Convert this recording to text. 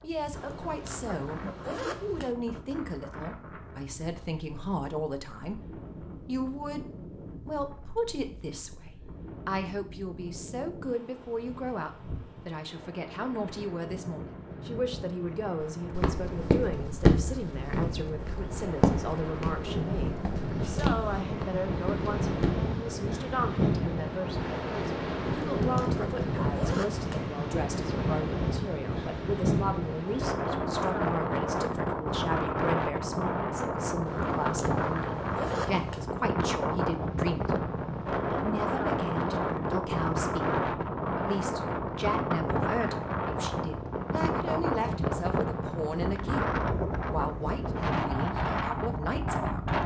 Yes, quite so. If you would only think a little, I said, thinking hard all the time, you would, well, put it this way. I hope you'll be so good before you grow up that I shall forget how naughty you were this morning. She wished that he would go, as he had once spoken of doing, instead of sitting there answering with quick sentences all the remarks she made. So I had better go at once and promise Mr. Donkin to him that verse belonged to the footpaths, most of them well dressed as regarded the material, but with a slovenly looseness which struck Margaret as different from the shabby threadbare smartness of a similar class in London. Jack was quite sure he did not dream it. Never again did Brindle Cow speak. At least, Jack never heard her if she did. Black had only left himself with a pawn and a king, while White had a couple of knights about.